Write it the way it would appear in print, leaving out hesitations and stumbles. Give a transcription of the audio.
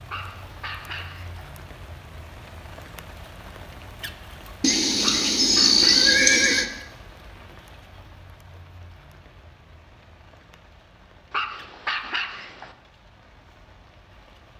(no speech)